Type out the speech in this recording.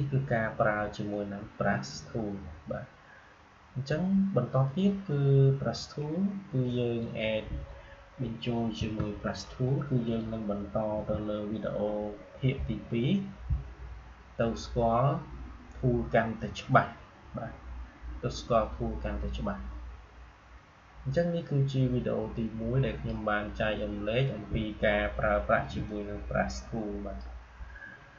คือการปราจมูลนั้นปราสทูแบบจังบรรทอที่คือปราสทูคือยังแอดบินโจจมูลปราสทูคือยังนั่งบรรทอตัวเลยวิดีโอเทียบตีปีตัวสกอร์ทูกันแต่ฉบับตัวสกอร์ทูกันแต่ฉบับจังนี้คือจีวิดีโอตีมุ้ยเด็กยมบานใจยมเล็กยมปีกาปราจมูลนั้นปราสทูแบบ